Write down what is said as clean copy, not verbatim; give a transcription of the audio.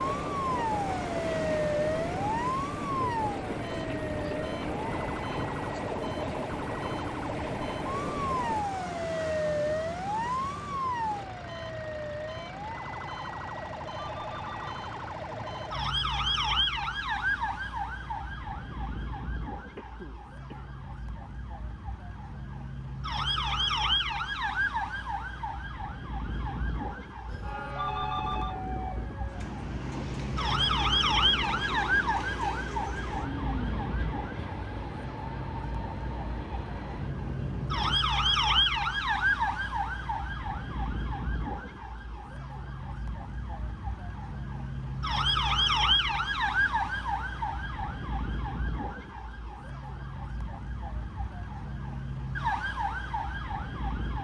(no speech)